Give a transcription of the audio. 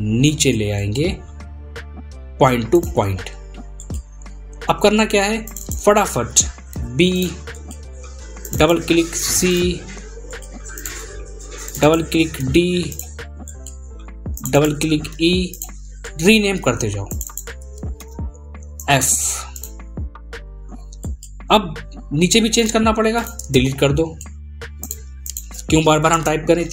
नीचे ले आएंगे पॉइंट टू पॉइंट। अब करना क्या है, फटाफट B, double click C, double click D, double click E, rename करते जाओ F। अब नीचे भी चेंज करना पड़ेगा, डिलीट कर दो, क्यों बार बार हम टाइप करें।